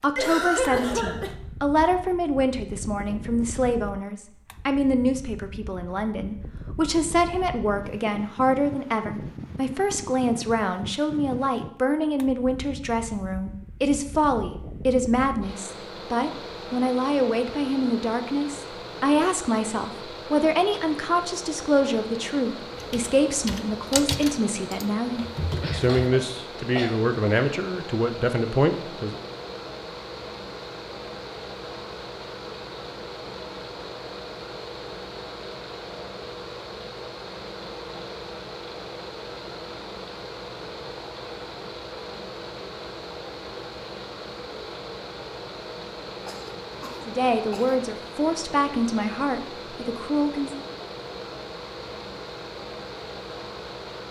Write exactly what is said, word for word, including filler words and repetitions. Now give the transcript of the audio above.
October seventeenth. A letter for midwinter this morning from the slave owners, I mean the newspaper people in London, which has set him at work again harder than ever. My first glance round showed me a light burning in Midwinter's dressing room. It is folly, it is madness. But when I lie awake by him in the darkness, I ask myself whether any unconscious disclosure of the truth escapes me in the close intimacy that now... Assuming this to be the work of an amateur, to what definite point? Today, the words are forced back into my heart with a cruel... Cons-